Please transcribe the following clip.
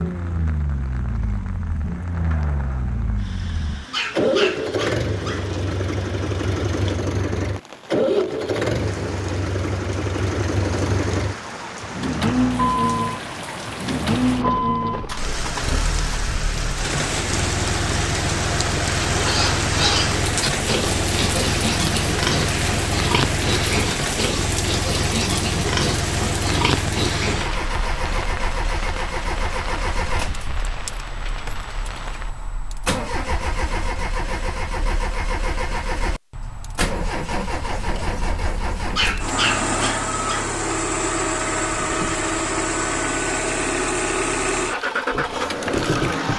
(no speech)